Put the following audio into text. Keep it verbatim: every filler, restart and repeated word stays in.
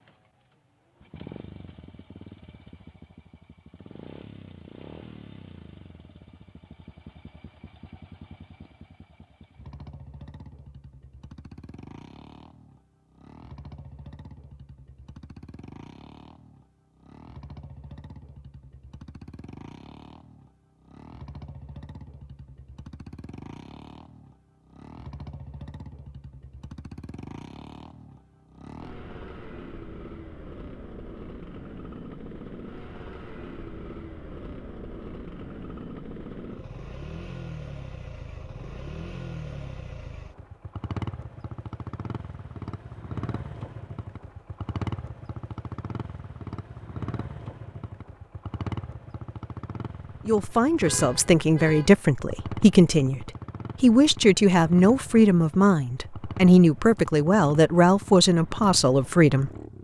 You'll find yourselves thinking very differently, he continued. He wished you to have no freedom of mind, and he knew perfectly well that Ralph was an apostle of freedom.